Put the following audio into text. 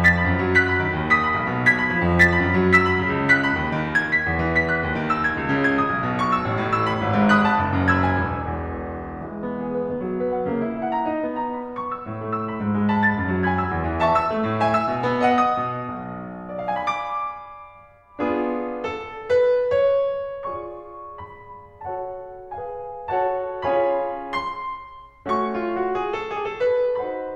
(no speech)